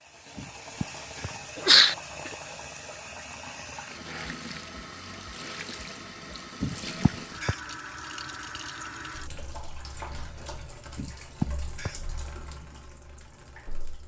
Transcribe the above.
(no speech)